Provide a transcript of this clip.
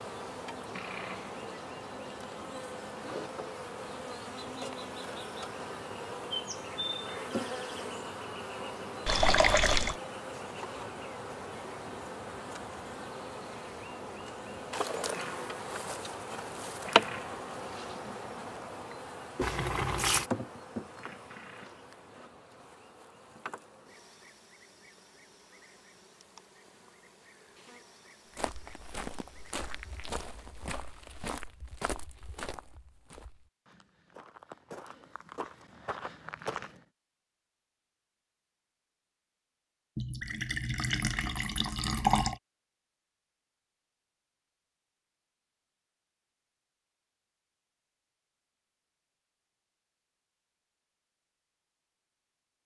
(no speech)